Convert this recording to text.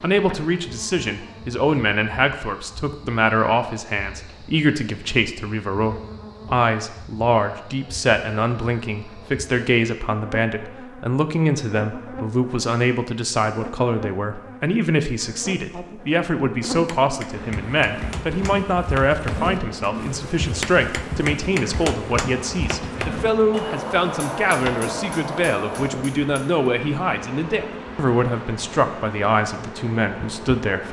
Unable to reach a decision, his own men and Hagthorpe's took the matter off his hands, eager to give chase to Rivarol. Eyes, large, deep-set, and unblinking, fixed their gaze upon the bandit, and looking into them, the Loup was unable to decide what color they were. And even if he succeeded, the effort would be so costly to him and men that he might not thereafter find himself in sufficient strength to maintain his hold of what he had seized. The fellow has found some cavern or secret vale of which we do not know where he hides in the day. River would have been struck by the eyes of the two men who stood there